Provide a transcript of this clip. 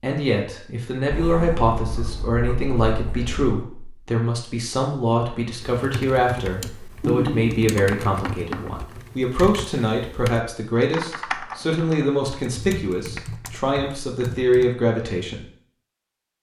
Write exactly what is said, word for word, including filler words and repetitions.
And yet, if the nebular hypothesis or anything like it be true, there must be some law to be discovered hereafter, though it may be a very complicated one. We approach tonight perhaps the greatest, certainly the most conspicuous, triumphs of the theory of gravitation.